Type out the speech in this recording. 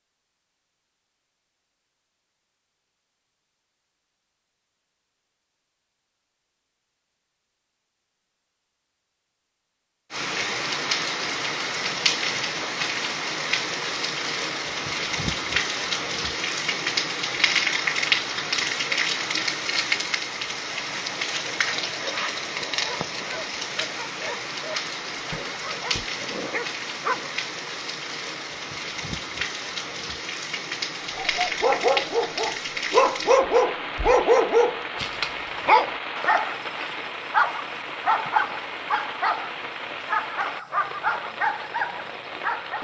(no speech)